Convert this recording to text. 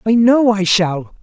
I know I shall.